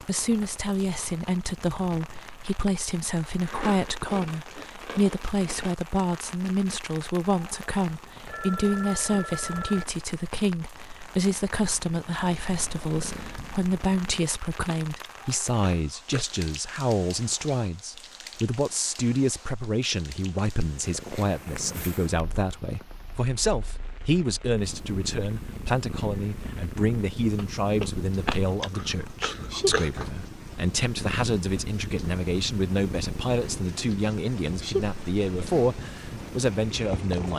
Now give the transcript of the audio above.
As soon as Taliesin entered the hall, he placed himself in a quiet corner, near the place where the bards and the minstrels were wont to come, in doing their service and duty to the king, as is the custom at the high festivals, when the bounty is proclaimed. He sighs, gestures, howls, and strides. With what studious preparation he ripens his quietness if he goes out that way. For himself, he was earnest to return, plant a colony, and bring the heathen tribes within the pale of the church, Scrape River, and tempt the hazards of its intricate navigation with no better pilots than the 2 young Indians kidnapped the year before, was a venture of no light.